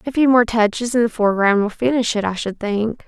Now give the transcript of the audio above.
A few more touches and the foreground will finish it, I should think.